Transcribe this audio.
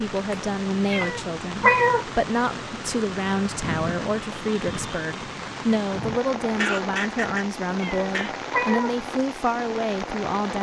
people had done when they were children. But not to the Round Tower or to Friedrichsburg. No, the little damsel wound her arms round the boy, and then they flew far away through all